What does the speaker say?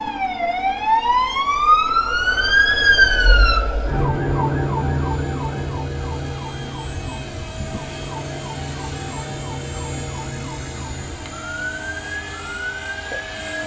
(no speech)